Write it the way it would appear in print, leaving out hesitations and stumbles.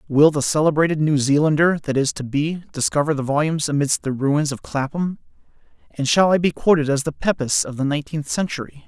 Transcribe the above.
Will the celebrated New Zealander that is to be discover the volumes amidst the ruins of Clapham? And shall I be quoted as the Pepys of the 19th century?